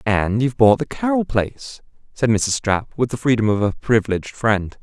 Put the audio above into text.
"And you've bought the Carroll place," said Mrs. Strap with the freedom of a privileged friend.